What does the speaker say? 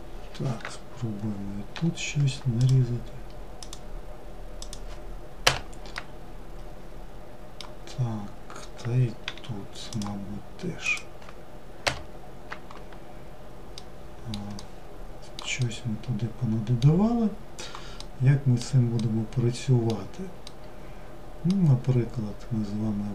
Так, спробуємо тут щось нарізати. Так, та й тут, мабуть, теж. Щось ми туди понадодавали. Як ми з цим будемо працювати? Ну, наприклад, ми з вами